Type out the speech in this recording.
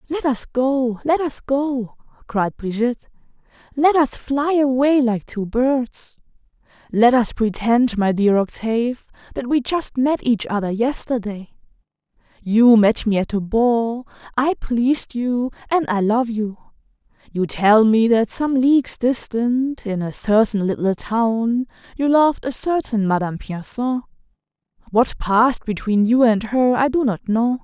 "Let us go, let us go," cried Brigitte. "Let us fly away like two birds. Let us pretend, my dear Octave, that we just met each other yesterday. You met me at a ball, I pleased you, and I love you. You tell me that some leagues distant, in a certain little town, you loved a certain Madame Pierson. What passed between you and her I do not know.